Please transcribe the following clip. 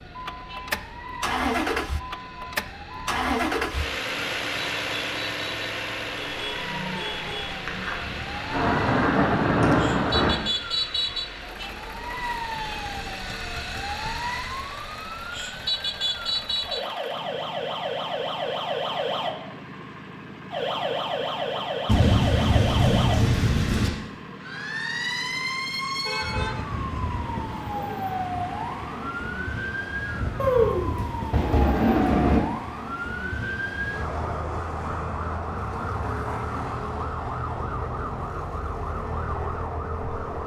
(no speech)